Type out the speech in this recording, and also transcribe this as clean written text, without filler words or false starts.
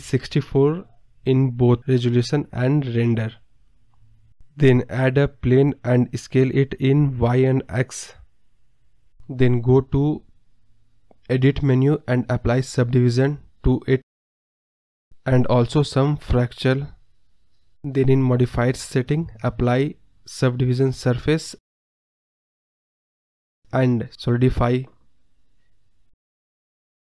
64 in both resolution and render. Then add a plane and scale it in Y and X. Then go to edit menu and apply subdivision to it and also some fractal. Then in modified setting apply subdivision surface and solidify.